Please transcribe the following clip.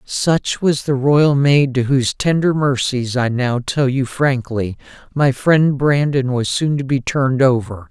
Such was the royal maid to whose tender mercies I now tell you frankly, my friend Brandon was soon to be turned over.